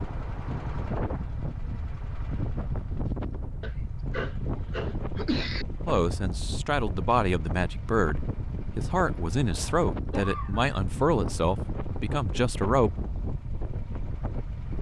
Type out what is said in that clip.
Close and straddled the body of the magic bird. His heart was in his throat, that it might unfurl itself, become just a rope,